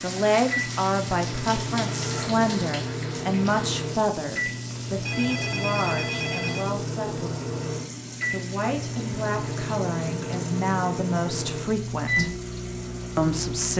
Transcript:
The legs are by preference slender and much feathered, the feet large and well separated. The white and black coloring is now the most frequent.